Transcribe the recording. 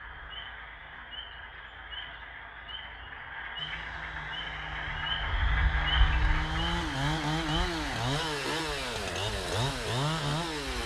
(no speech)